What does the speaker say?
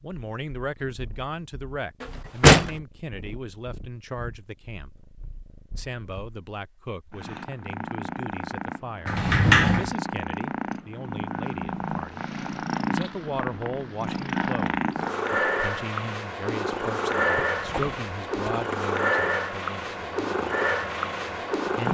One morning the wreckers had gone to the wreck. A man named Kennedy was left in charge of the camp. Sambo, the black cook, was attending to his duties at the fire. Mrs. Kennedy, the only lady of the party, was at the waterhole washing clothes, pinching various parts of the dog, stroking his broad nose and ample lips with her little hands.